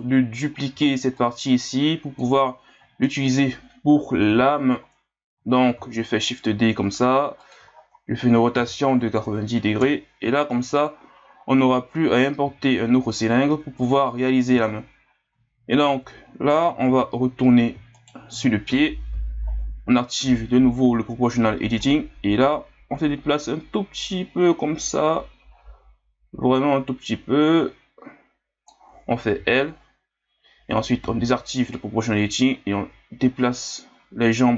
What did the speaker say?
de dupliquer cette partie ici pour pouvoir l'utiliser pour lame. Donc je fais Shift D comme ça, je fais une rotation de 90 degrés et là comme ça on n'aura plus à importer un autre cylindre pour pouvoir réaliser la main. Et donc là on va retourner sur le pied, on active de nouveau le Proportional Editing et là on se déplace un tout petit peu comme ça, vraiment un tout petit peu, on fait L et ensuite on désactive le Proportional Editing et on déplace les jambes